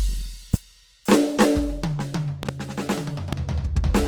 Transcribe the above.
(no speech)